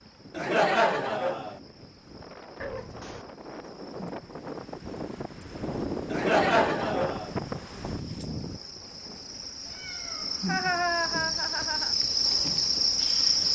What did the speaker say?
(no speech)